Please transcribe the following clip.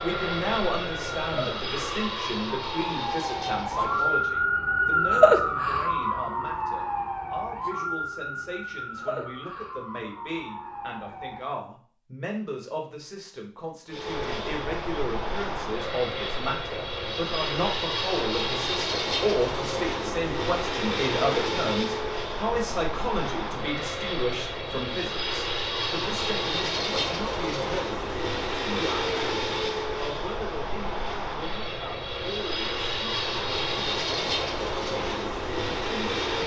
We can now understand the distinction between physics and psychology. The nerves and brain are matter. Our visual sensations, when we look at them, may be, and I think are, members of the system constituting irregular occurrences of its matter, but are not the whole of the system. Or, to state the same question in other terms, how is psychology to be distinguished from physics? But this definition must not be interpreted too accurately. A word or image will not have all the senses working as one, or maybe as two, in terms of